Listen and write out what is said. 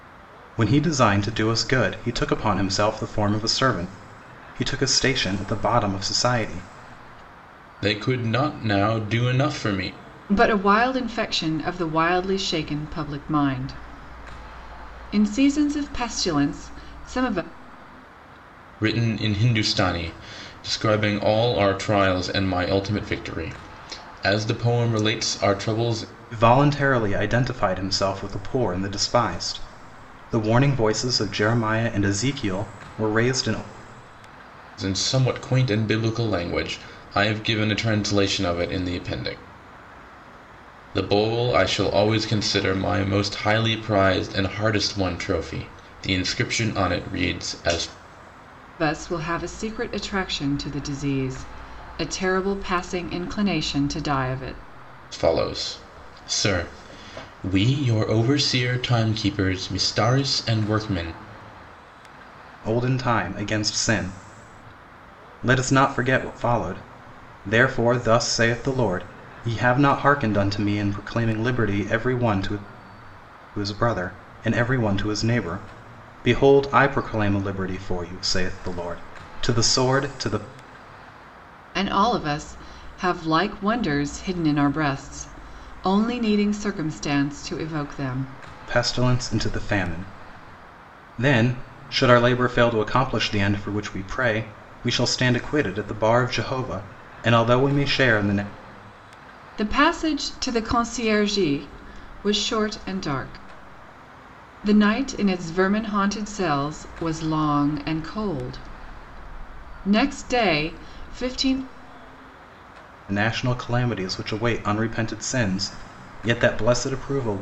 When he designed to do us good, he took upon himself the form of a servant. He took his station at the bottom of society. They could not now do enough for me. But a wild infection of the wildly shaken public mind. In seasons of pestilence, some of us... Written in Hindustani, describing all our trials and my ultimate victory. As the poem relates our troubles... voluntarily identified himself with the poor and the despised. The warning voices of Jeremiah and Ezekiel were raised in somewhat quaint and biblical language. I have given a translation of it in the appendix. The bowl I shall always consider my most highly prized and hardest won trophy. The inscription on it reads as... us will have a secret attraction to the disease, a terrible passing inclination to die of it. Follows. Sir, we, your overseer, timekeepers, mistaris, and workmen, olden time against sin. Let us not forget what followed. Therefore thus saith the Lord, ye have not hearkened unto me in proclaiming liberty every one to his brother, and every one to his neighbor. Behold, I proclaim a liberty for you, saith the Lord. To the sword, to the... And all of us have like wonders hidden in our breasts, only needing circumstance to evoke them. Pestilence into the famine. Then, should our labor fail to accomplish the end for which we pray, we shall stand acquitted at the bar of Jehovah, and although we may share in the... The passage to the Conciergerie was short and dark. The night in its vermin-haunted cells was long and cold. Next day, 15... the national calamities which await unrepented sins, yet that blessed approval